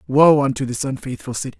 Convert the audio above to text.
Woe unto this unfaithful city!